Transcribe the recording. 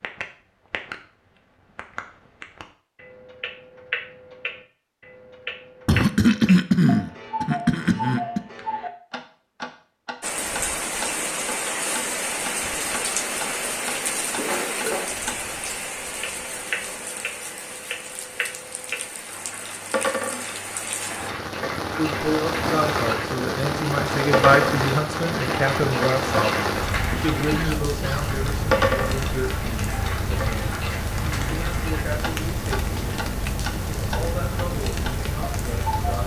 Nancy might say goodbye to the huntsman and Captain Rothschild. She'll bring you a little down here. All that trouble.